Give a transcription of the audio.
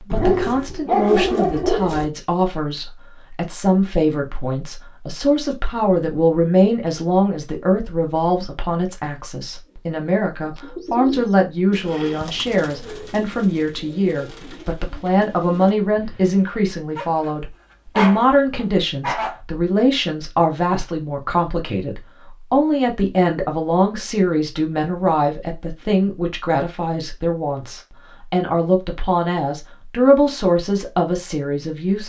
But the constant motion of the tides offers, at some favoured points, a source of power that will remain as long as the earth revolves upon its axis. In America, farms are let usually on shares and from year to year, but the plan of a money rent is increasingly followed. In modern conditions, the relations are vastly more complicated. Only at the end of a long series do men arrive at the thing which gratifies their wants, and are looked upon as durable sources of a series of uses.